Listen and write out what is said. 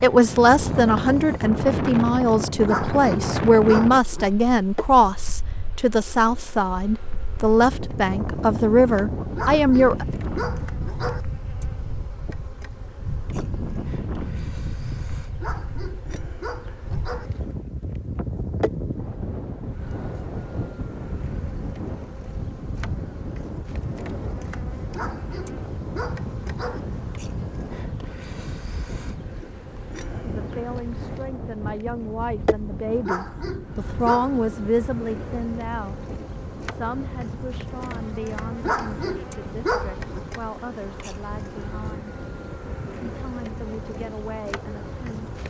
It was less than 150 miles to the place where we must again cross to the south side, the left bank of the river. I am your... The failing strength in my young wife and the baby. The throng was visibly thinned out. Some had pushed on beyond the congested district, while others had lagged behind. Some time for me to get away and attend